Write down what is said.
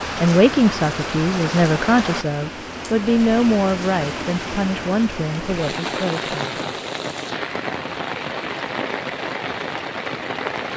and waking Socrates was never conscious of, would be no more right than to punish one twin for what his brother committed.